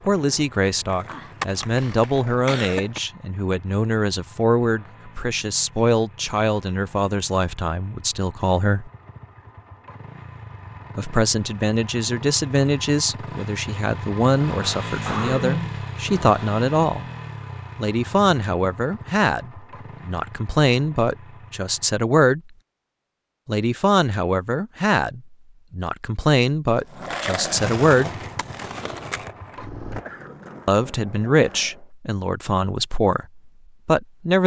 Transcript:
Poor Lizzie Greystock, as men double her own age, and who had known her as a forward, capricious, spoiled child in her father's lifetime, would still call her. Of present advantages or disadvantages, whether she had the one or suffered from the other, she thought not at all. Lady Fawn, however, had. Not complained, but just said a word. Lady Fawn, however, had. Not complained, but just said a word. Loved had been rich, and Lord Fawn was poor. But nevertheless,